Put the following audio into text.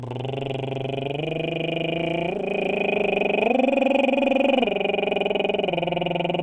(no speech)